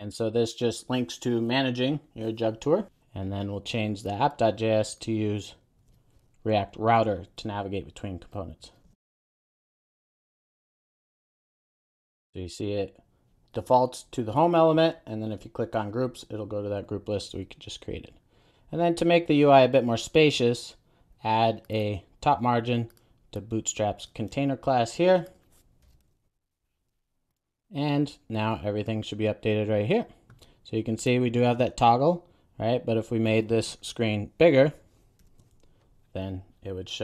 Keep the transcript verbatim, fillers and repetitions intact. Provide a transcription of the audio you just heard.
And so this just links to managing your JugTour. And then we'll change the app.js to use React Router to navigate between components. So you see it defaults to the home element, and then if you click on groups, it'll go to that group list we just created. And then to make the U I a bit more spacious, add a top margin to Bootstrap's container class here. And now everything should be updated right here. So you can see we do have that toggle, right? But if we made this screen bigger, then it would show